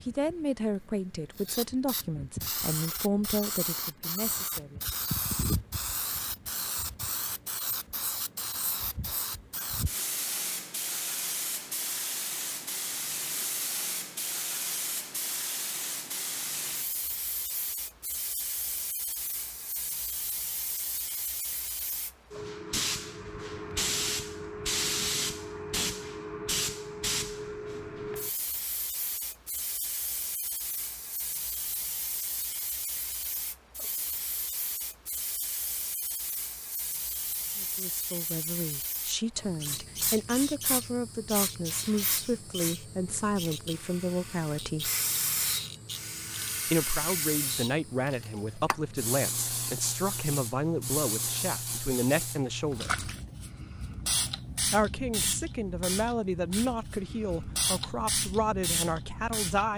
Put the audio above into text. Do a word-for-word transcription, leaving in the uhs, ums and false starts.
He then made her acquainted with certain documents and informed her that it would be necessary blissful reverie. She turned, and under cover of the darkness moved swiftly and silently from the locality. In a proud rage, the knight ran at him with uplifted lance and struck him a violent blow with the shaft between the neck and the shoulder. Our king sickened of a malady that naught could heal. Our crops rotted and our cattle died.